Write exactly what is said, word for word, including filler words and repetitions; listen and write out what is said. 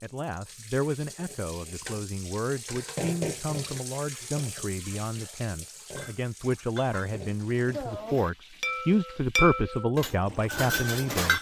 At last, there was an echo of the closing words which seemed to come from a large gum tree beyond the tent, against which a ladder had been reared to the forks, used for the purpose of a lookout by Captain Lever.